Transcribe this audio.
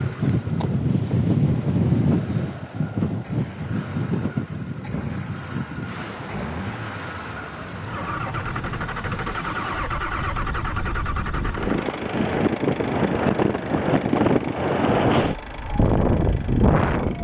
(no speech)